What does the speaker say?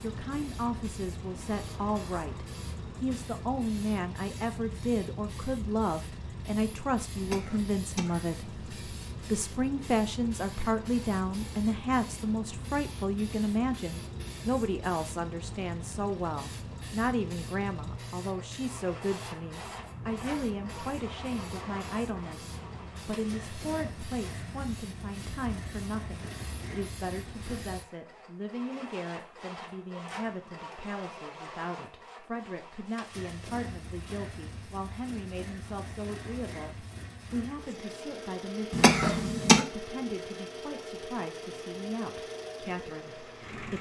Your kind offices will set all right. He is the only man I ever did or could love, and I trust you will convince him of it. The spring fashions are partly down, and the hat's the most frightful you can imagine. Nobody else understands so well, not even Grandma, although she's so good to me. I really am quite ashamed of my idleness, but in this horrid place one can find time for nothing. It is better to possess it, living in a garret, than to be the inhabitant of palaces without it. Frederick could not be unpardonably guilty, while Henry made himself so agreeable. We happened to sit by the midnight, and he pretended to be quite surprised to see me out. Catherine, it